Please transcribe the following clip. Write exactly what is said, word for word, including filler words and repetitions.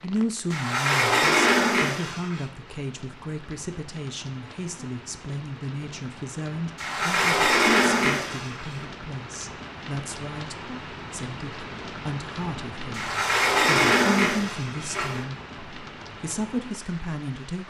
No sooner than he hung up the cage with great precipitation, hastily explaining the nature of his errand, and he expected in public place. "That's right," said Dick, and hearty of him. He did anything from this time. He suffered his companion to take